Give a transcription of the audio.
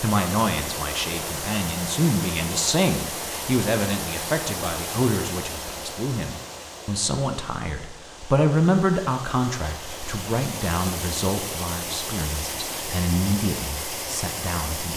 To my annoyance, my shade companion soon began to sing. He was evidently affected by the odors which passed through him. I was somewhat tired, but I remembered our contract to write down the result of our experiences, and immediately sat down to